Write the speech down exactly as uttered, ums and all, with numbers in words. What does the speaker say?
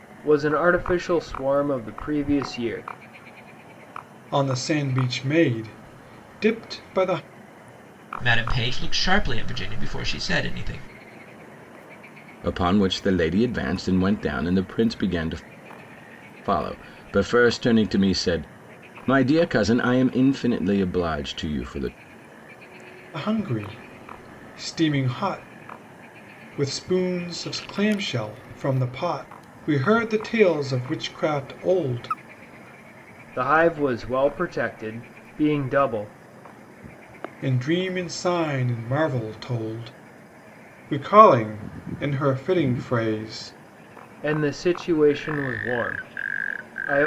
was an artificial swarm of the previous year. On the sand beach maid, dipped by the... Madam Page looked sharply at Virginia before she said anything. Upon which the lady advanced and went down, and the prince began to follow, but first turning to me said, "My dear cousin, I am infinitely obliged to you for the..." Hungry, steaming hot, with spoons of clamshell from the pot, we heard the tales of witchcraft old. The hive was well protected, being double, and dream and sign and marvel told, recalling in her fitting phrase, and the situation was warm. I